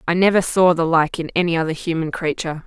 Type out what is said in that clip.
I never saw the like in any other human creature.